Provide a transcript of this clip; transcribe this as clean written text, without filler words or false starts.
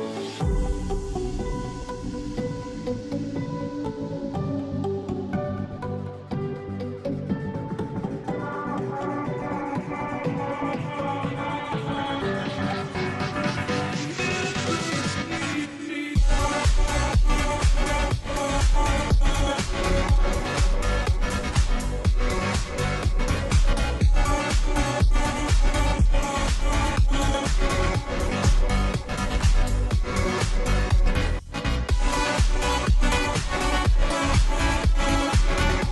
(no speech)